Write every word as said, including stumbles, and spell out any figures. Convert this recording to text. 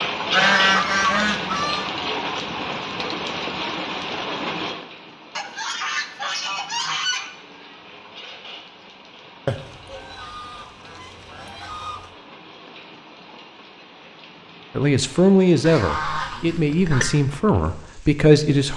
As firmly as ever. It may even seem firmer because it is